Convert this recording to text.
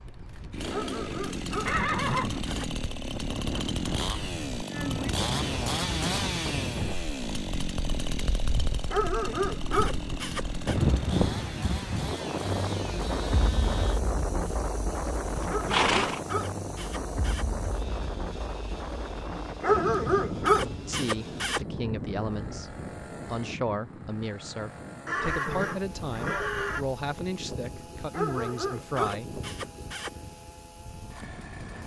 Sea, the king of the elements. On shore, a mere surf. Take a part at a time, roll 1/2 inch thick, cut in rings, and fry.